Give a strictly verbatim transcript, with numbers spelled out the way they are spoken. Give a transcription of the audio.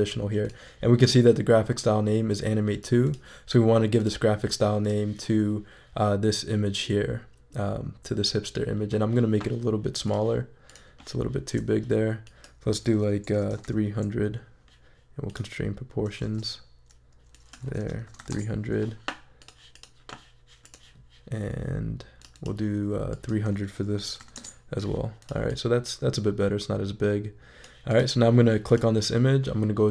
additional here, and we can see that the graphic style name is animate two. So we want to give this graphic style name to uh, this image here, um, to this hipster image, and I'm going to make it a little bit smaller. It's a little bit too big there. So let's do like uh, three hundred, and we'll constrain proportions there, three hundred, and we'll do uh, three hundred for this as well. All right, so that's that's a bit better. It's not as big. All right, so now I'm going to click on this image. I'm going to go